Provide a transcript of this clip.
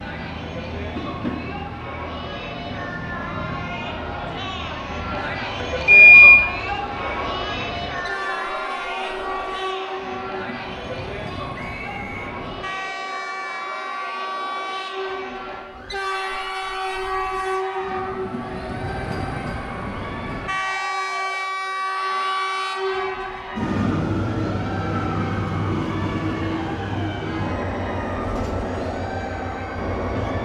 (no speech)